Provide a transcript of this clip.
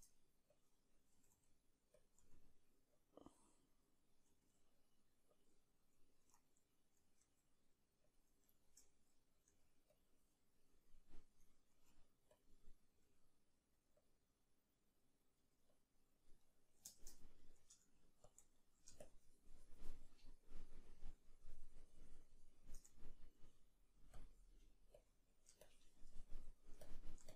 (no speech)